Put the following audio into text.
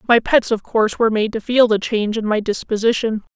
My pets, of course, were made to feel the change in my disposition.